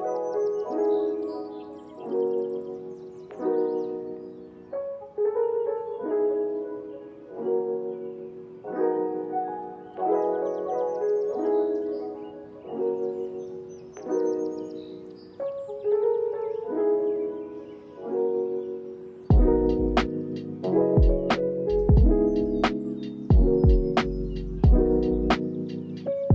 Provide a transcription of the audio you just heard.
(no speech)